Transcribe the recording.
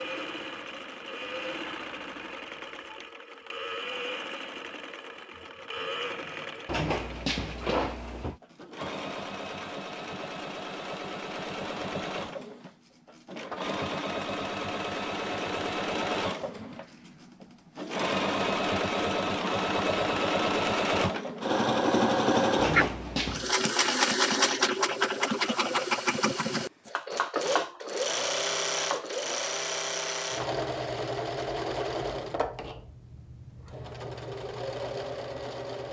(no speech)